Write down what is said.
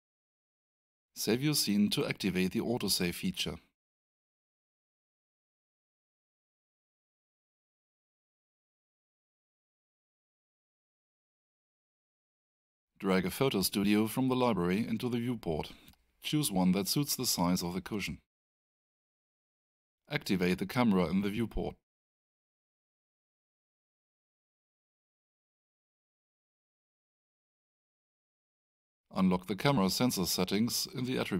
Save your scene to activate the autosave feature. Drag a photo studio from the library into the viewport. Choose one that suits the size of the cushion. Activate the camera in the viewport. Unlock the camera sensor settings in the attribute